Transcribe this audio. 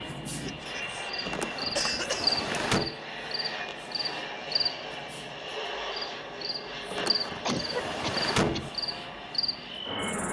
(no speech)